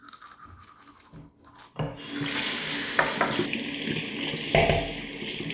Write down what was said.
(no speech)